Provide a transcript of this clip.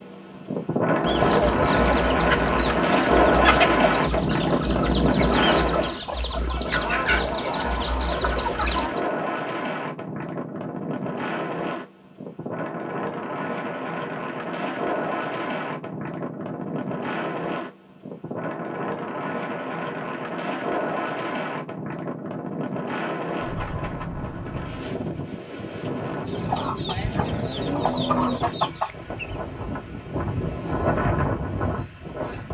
(no speech)